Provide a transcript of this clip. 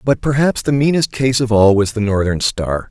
But perhaps the meanest case of all was the Northern Star.